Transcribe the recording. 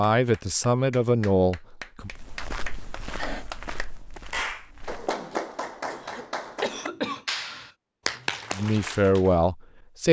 arrive at the summit of a knoll. Me farewell.